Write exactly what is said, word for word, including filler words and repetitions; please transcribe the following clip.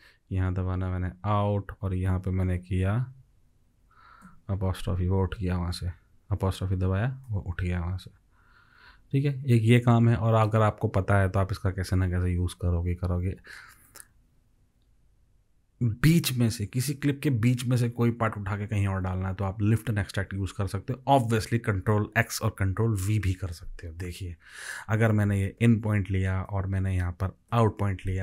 यहाँ दबाना मैंने आउट, और यहाँ पे मैंने किया अपॉस्ट्रोफी, वो उठ गया वहाँ से, अपॉस्ट्रोफी दबाया वो उठ गया वहाँ से। ठीक है, एक ये काम है। और अगर आपको पता है तो आप इसका कैसे ना कैसे यूज़ करोगे करोगे बीच में से, किसी क्लिप के बीच में से कोई पार्ट उठा के कहीं और डालना है तो आप लिफ्ट एंड एक्सट्रैक्ट यूज़ कर सकते हो। ऑब्वियसली कंट्रोल एक्स और कंट्रोल वी भी कर सकते हो। देखिए, अगर मैंने ये इन पॉइंट लिया और मैंने यहाँ पर आउट पॉइंट लिया,